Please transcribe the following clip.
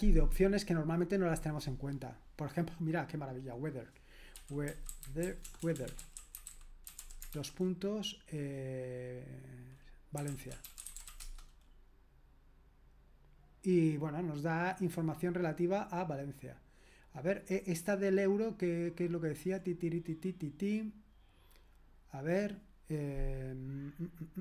aquí de opciones que normalmente no las tenemos en cuenta. Por ejemplo, mira qué maravilla, weather. Dos puntos, Valencia. Y bueno, nos da información relativa a Valencia. A ver, esta del euro, ¿qué es lo que decía? A ver,